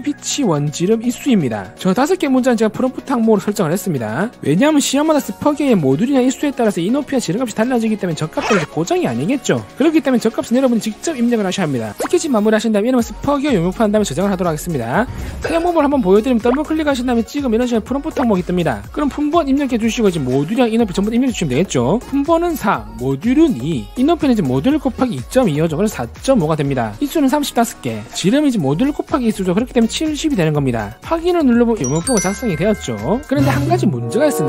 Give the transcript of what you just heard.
빛이 원지름 이수입니다. 저 5개 문자는 제가 프롬프트 항목으로 설정을 했습니다. 왜냐하면 시험마다 스퍼게의 모듈이나 이수에 따라서 이 높이와 지름값이 달라지기 때문에 저 값은 고정이 아니겠죠. 그렇기 때문에 저 값은 여러분이 직접 입력을 하셔야 합니다. 스케치 마무리하신 다음에 이름은 스퍼게어 용역판 다음에 저장을 하도록 하겠습니다. 사용 방법을 한번 보여드리면 더블 클릭하신 다음에 찍으면 이런 식으로 프롬프트 항목이 뜹니다. 그럼 품번 입력해 주시고 이제 모듈이랑 이 높이 전부 입력해 주시면 되겠죠. 품번은 4, 모듈은 2, 이 높이는 이제 모듈 곱하기 2.25죠. 그래서 4.5가 됩니다. 이수는 35개, 지름이 이제 모듈 곱하기 이수죠. 그렇기 때문에 70이 되는 겁니다. 확인을 눌러보면 용역표가 작성이 되었죠. 그런데 한 가지 문제가 있습니다.